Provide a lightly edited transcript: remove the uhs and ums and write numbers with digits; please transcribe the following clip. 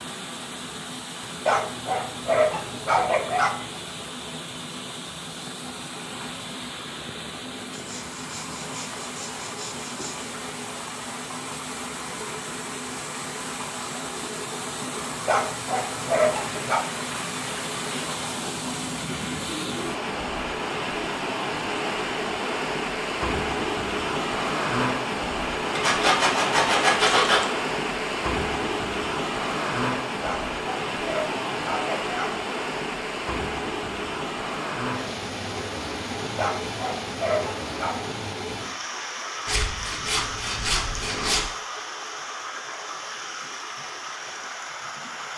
(no speech)